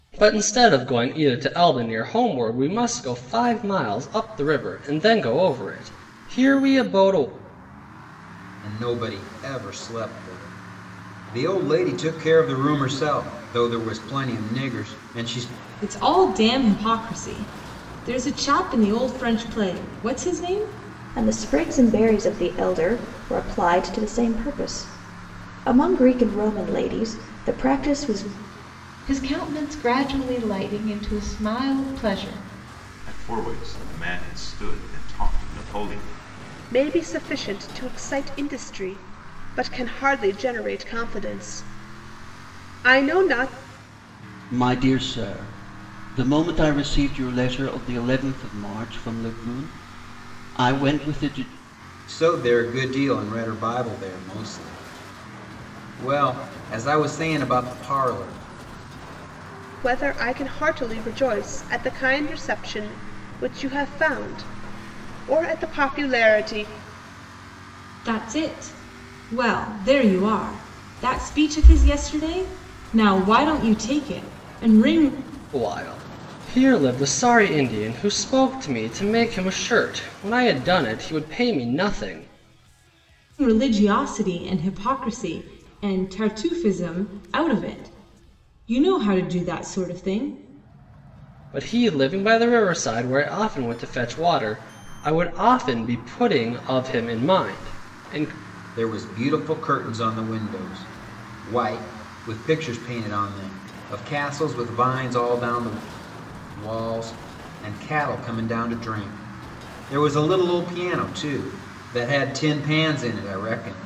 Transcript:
But instead of going either to Albany or homeward, we must go 5 miles up the river, and then go over it. Here we abode a week, and nobody ever slept there. The old lady took care of the room herself, though there was plenty of niggers, and she's... It's all damn hypocrisy. There's a chap in the old French play. What's his name? And the sprigs and berries of the elder were applied to the same purpose. Among Greek and Roman ladies, the practice was... His countenance gradually lighting into a smile of pleasure. At Fourways, the man had stood and talked of Napoleon. May be sufficient to excite industry, but can hardly generate confidence. I know not... My dear sir, the moment I received your letter of the 11th of March from Lebrun, I went with it to... Sewed there a good deal and read her Bible there, mostly. Well, as I was saying about the parlor... Whether I can heartily rejoice at the kind reception which you have found, or at the popularity... That's it. Well, there you are. That speech of his yesterday? Now why don't you take it, and ring... A while. Here lived a sorry Indian who spoke to me to make him a shirt. When I had done it, he would pay me nothing. Religiosity and hypocrisy and Tartuffism out of it. You know how to do that sort of thing. But he, living by the riverside where I often went to fetch water, I would often be putting of him in mind. And there was beautiful curtains on the windows, white, with pictures painted on them, of castles with vines all down the walls, and cattle coming down to drink. There was a little old piano, too, that had tin pans in it, I reckon.